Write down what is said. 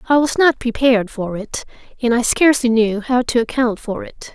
I was not prepared for it, and I scarcely knew how to account for it.